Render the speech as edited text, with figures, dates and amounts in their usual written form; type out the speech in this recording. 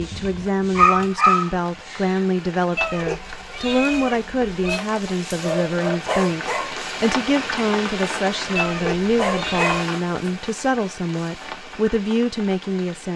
to examine the limestone belt grandly developed there, to learn what I could of the inhabitants of the river and its banks, and to give time for the fresh snow that I knew had fallen on the mountain to settle somewhat, with a view to making the ascent.